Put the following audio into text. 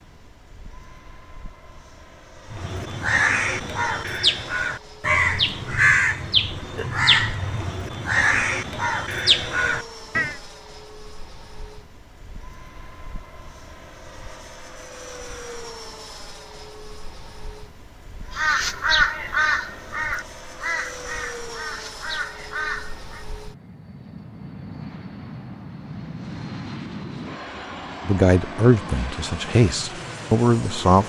The guide urged them to such haste over the soft